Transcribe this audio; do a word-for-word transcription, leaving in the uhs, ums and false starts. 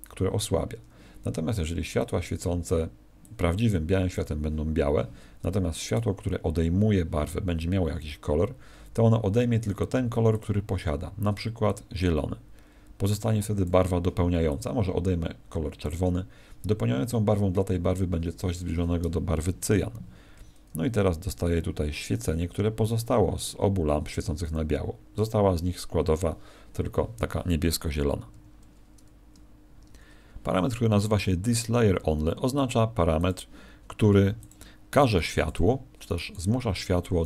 które osłabia. Natomiast jeżeli światła świecące prawdziwym białym światłem będą białe, natomiast światło, które odejmuje barwę, będzie miało jakiś kolor, to ono odejmie tylko ten kolor, który posiada, na przykład zielony. Pozostanie wtedy barwa dopełniająca, może odejmę kolor czerwony. Dopełniającą barwą dla tej barwy będzie coś zbliżonego do barwy cyjan. No i teraz dostaję tutaj świecenie, które pozostało z obu lamp świecących na biało. Została z nich składowa tylko taka niebiesko-zielona. Parametr, który nazywa się ThisLayerOnly, oznacza parametr, który każe światłu, czy też zmusza światło